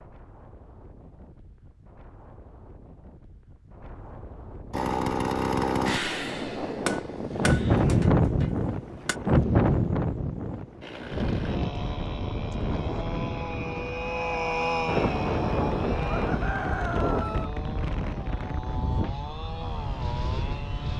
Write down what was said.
(no speech)